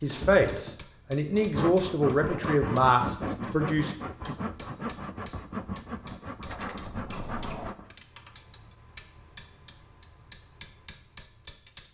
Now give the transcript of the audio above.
his face, an inexhaustible repertoire of marks produced